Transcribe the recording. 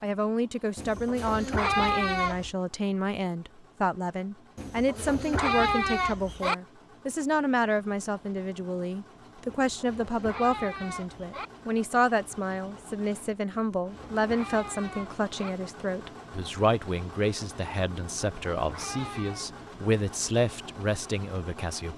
I have only to go stubbornly on towards my aim and I shall attain my end, thought Levin. And it's something to work and take trouble for. This is not a matter of myself individually. The question of the public welfare comes into it. When he saw that smile, submissive and humble, Levin felt something clutching at his throat. Whose right wing graces the head and scepter of Cepheus, with its left resting over Cassiopeia.